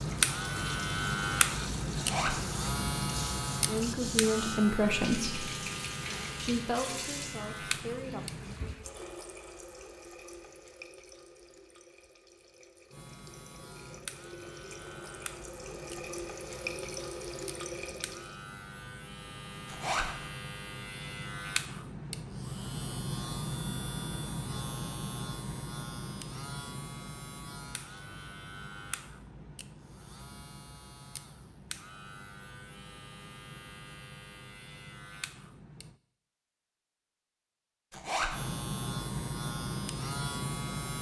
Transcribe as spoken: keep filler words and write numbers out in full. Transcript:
Incoherent impressions. She felt herself carried off.